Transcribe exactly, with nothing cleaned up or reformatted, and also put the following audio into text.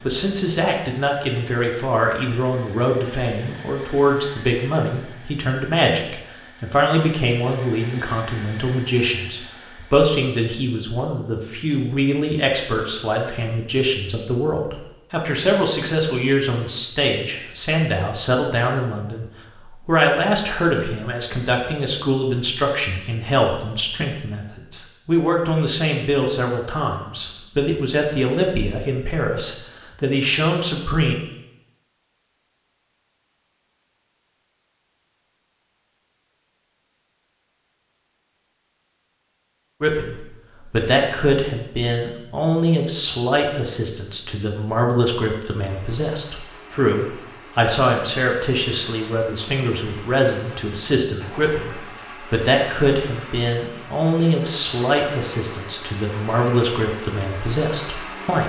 But since his act did not get him very far either on the road to fame or towards the big money, he turned to magic, and finally became one of the leading continental magicians, boasting that he was one of the few really expert sleight-of-hand magicians of the world. After several successful years on the stage, Sandow settled down in London, where I last heard of him as conducting a school of instruction in health and strength methods. We worked on the same bill several times, but it was at the Olympia in Paris that he shone supreme. Gripping, but that could have been only of slight assistance to the marvelous grip the man possessed. True, I saw him surreptitiously rub his fingers with resin to assist in the gripping, but that could have been only of slight assistance to the marvelous grip the man possessed. Plain.